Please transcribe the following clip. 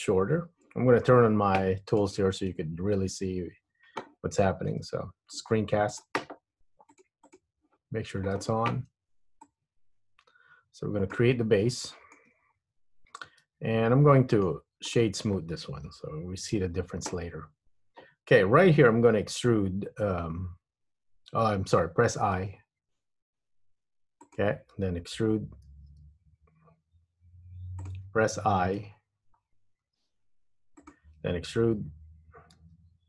shorter. I'm going to turn on my tools here so you can really see what's happening. So screencast, make sure that's on. So we're going to create the base, and I'm going to shade smooth this one so we see the difference later. Okay, right here I'm going to extrude, press I. Okay, then extrude, press I, then extrude,